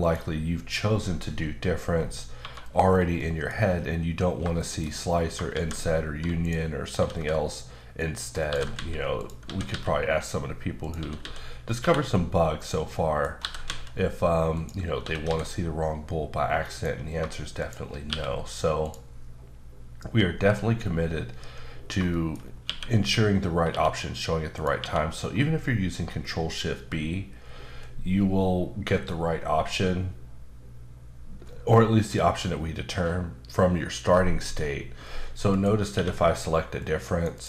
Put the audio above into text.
likely you've chosen to do difference already in your head, and you don't want to see slice or inset or union or something else instead. You know, we could probably ask some of the people who discovered some bugs so far if you know, they want to see the wrong bolt by accident, and the answer is definitely no. So we are definitely committed to ensuring the right options showing at the right time. So even if you're using Control-Shift-B, you will get the right option, or at least the option that we determine from your starting state. So notice that if I select a difference,